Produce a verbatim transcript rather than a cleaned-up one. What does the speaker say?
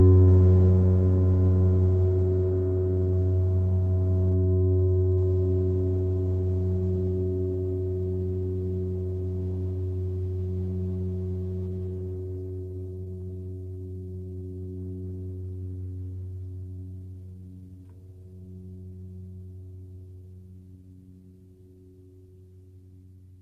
(no speech)